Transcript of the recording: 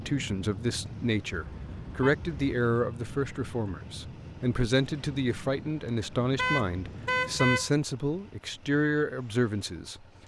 institutions of this nature, corrected the error of the first reformers, and presented to the affrighted and astonished mind some sensible exterior observances,